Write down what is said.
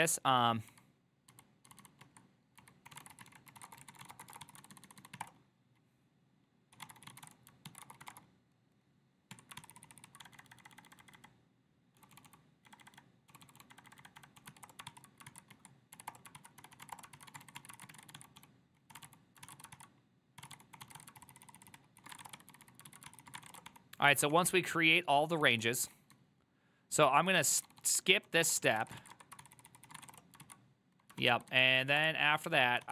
guess all right, so once we create all the ranges, so I'm going to skip this step. Yep, and then after that,